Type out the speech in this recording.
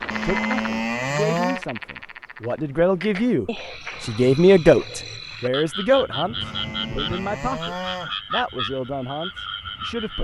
Took nothing. She gave me something. What did Gretel give you? She gave me a goat. Where is the goat, Hans? Put it in my pocket. That was ill done, Hans. You should have put